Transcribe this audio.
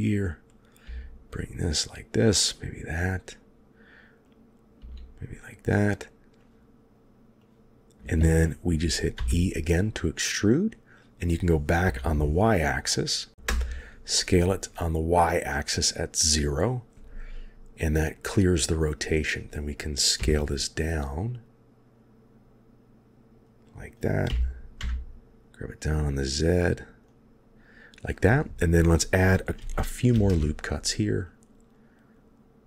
here. Bring this like this, maybe that. Maybe like that. And then we just hit E again to extrude. And you can go back on the Y-axis, scale it on the Y-axis at 0, and that clears the rotation. Then we can scale this down like that. Grab it down on the Z like that. And then let's add a few more loop cuts here.